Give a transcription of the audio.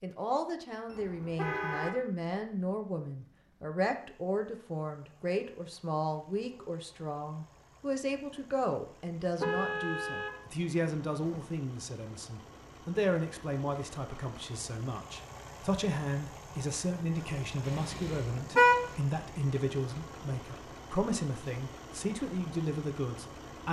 In all the town there remained neither man nor woman, erect or deformed, great or small, weak or strong, who is able to go and does not do so. Enthusiasm does all things, said Emerson, and therein explain why this type accomplishes so much. Such a hand is a certain indication of the muscular element in that individual's makeup. Promise him a thing, see to it that you deliver the goods,